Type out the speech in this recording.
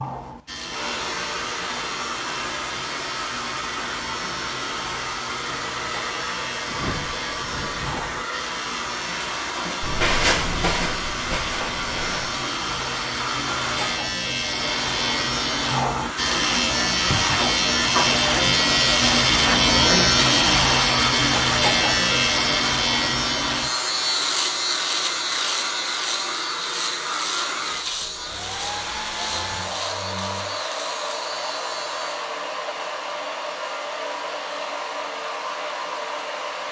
(no speech)